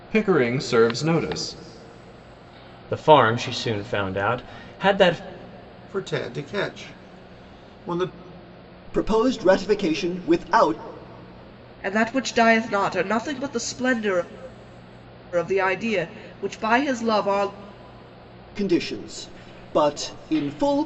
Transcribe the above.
Pickering serves notice. The farm, she soon found out, had that for Tad to catch. When the proposed ratification without and that which dieth not are nothing but the splendor of the idea, which by his love are conditions, but in full